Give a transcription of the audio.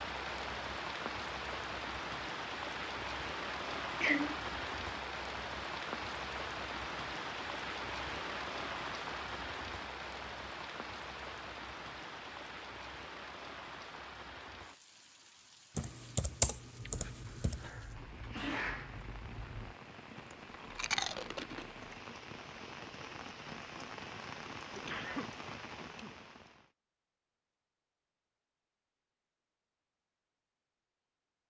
(no speech)